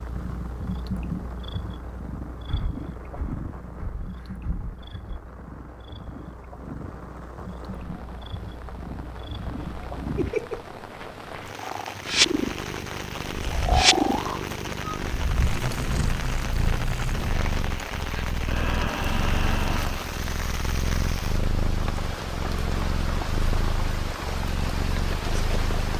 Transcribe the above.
(no speech)